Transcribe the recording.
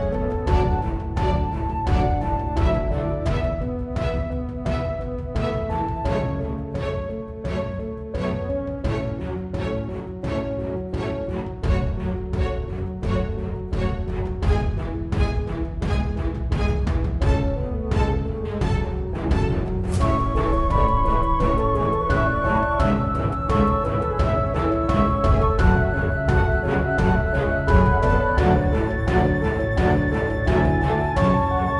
(no speech)